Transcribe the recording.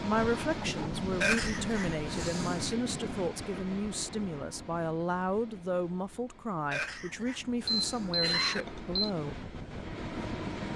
My reflections were rudely terminated and my sinister thoughts given new stimulus by a loud, though muffled cry which reached me from somewhere in the ship below.